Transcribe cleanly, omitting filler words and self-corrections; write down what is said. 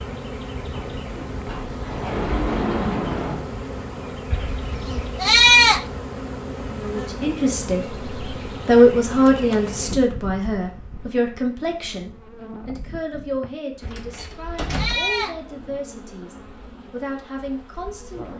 Not interested, though it was hardly understood by her, of your complexion and curl of your hair to be described in all their diversities, without having constant